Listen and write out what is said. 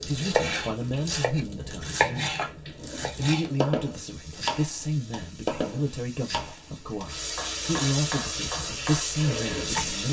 'Tis written by the man to whom the town is named. Immediately after the surrender, this same man became military governor of Coire. Shortly after the surrender, this same man became